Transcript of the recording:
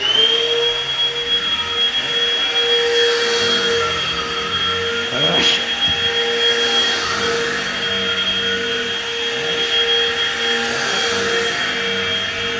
(no speech)